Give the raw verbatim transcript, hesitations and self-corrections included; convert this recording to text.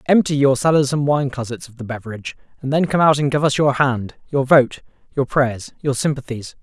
Empty your cellars and wine closets of the beverage, and then come out and give us your hand, your vote, your prayers, your sympathies.